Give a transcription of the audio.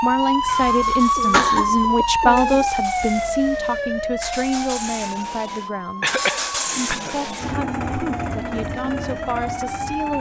Marlanx cited instances in which Baldos had been seen talking to a strange old man inside the grounds, and confessed to having proof that he had gone so far as to steal